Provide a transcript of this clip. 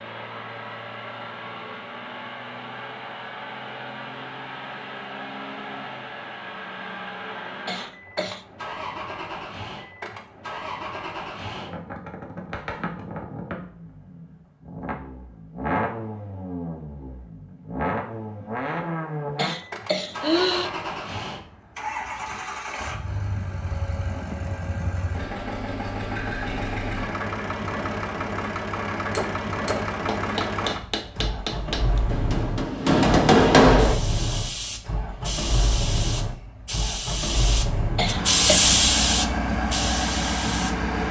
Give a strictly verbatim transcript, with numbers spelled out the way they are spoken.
(no speech)